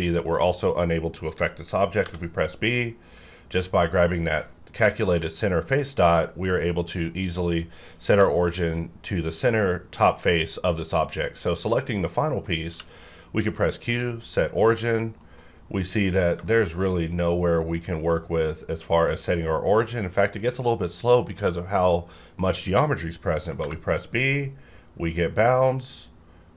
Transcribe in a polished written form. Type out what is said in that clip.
that we're also unable to affect this object. If we press B, just by grabbing that calculated center face dot, we are able to easily set our origin to the center top face of this object. So selecting the final piece, we can press Q, set origin. We see that there's really nowhere we can work with as far as setting our origin. In fact, it gets a little bit slow because of how much geometry is present, but we press B, we get bounds,